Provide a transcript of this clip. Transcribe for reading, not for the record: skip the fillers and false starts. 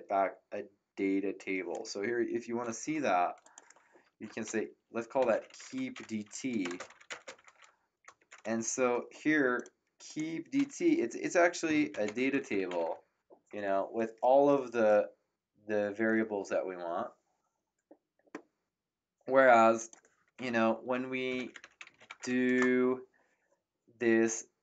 back a data table. So here, if you want to see that, you can say, let's call that keep DT. And so here, keep DT, it's actually a data table, you know, with all of the variables that we want. Whereas, you know, when we do this